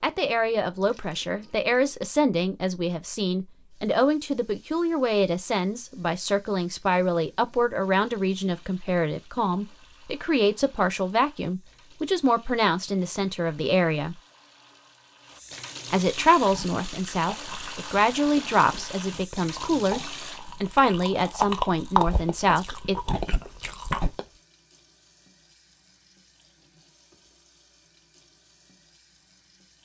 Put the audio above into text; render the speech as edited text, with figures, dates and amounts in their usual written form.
At the area of low pressure the air is ascending, as we have seen, and owing to the peculiar way it ascends, by circling spirally upward around a region of comparative calm, it creates a partial vacuum, which is more pronounced in the center of the area. As it travels north and south, it gradually drops as it becomes cooler, and finally, at some point north and south,